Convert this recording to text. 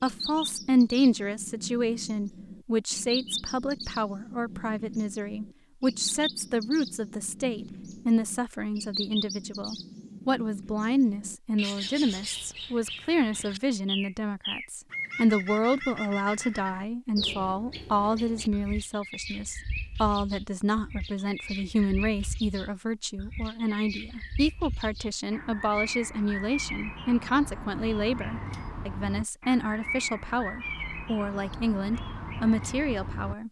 a false and dangerous situation, which sates public power or private misery, which sets the roots of the state in the sufferings of the individual. What was blindness in the Legitimists was clearness of vision in the Democrats, and the world will allow to die and fall all that is merely selfishness, all that does not represent for the human race either a virtue or an idea. Equal partition abolishes emulation, and consequently labor, like Venice, an artificial power, or like England, a material power.